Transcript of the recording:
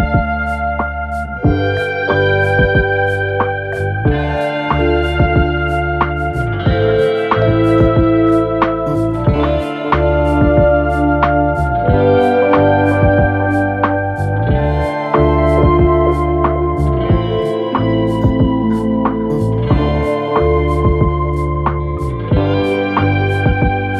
(no speech)